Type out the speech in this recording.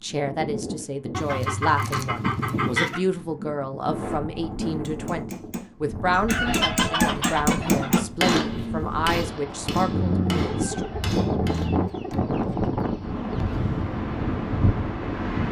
chair, that is to say, the joyous, laughing one, was a beautiful girl of from 18 to 20, with brown complexion and brown hair, splendid from eyes which sparkled beneath straw.